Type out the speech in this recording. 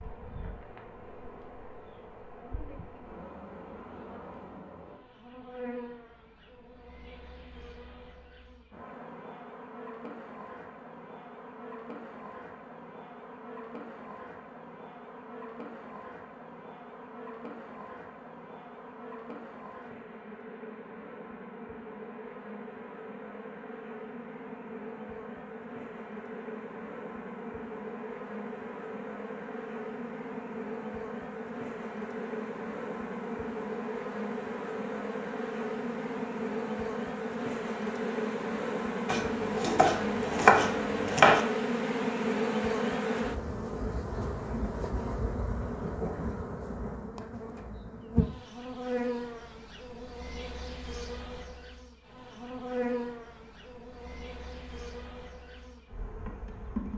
(no speech)